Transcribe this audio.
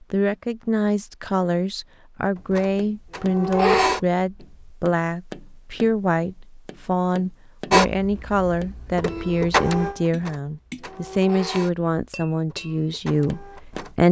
The recognized colors are gray, brindle, red, black, pure white, fawn, or any color that appears in the Deerhound, the same as you would want someone to use you.